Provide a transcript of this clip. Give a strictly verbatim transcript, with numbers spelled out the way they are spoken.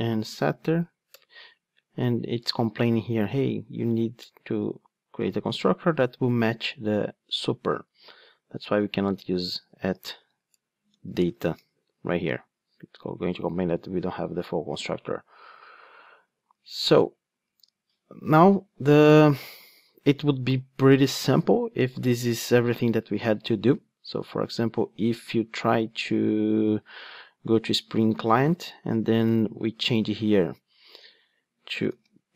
and setter, and it's complaining here, hey, you need to create a constructor that will match the super. That's why we cannot use at data right here. It's going to complain that we don't have the full constructor. So now the it would be pretty simple if this is everything that we had to do. So for example, if you try to go to Spring Client and then we change here to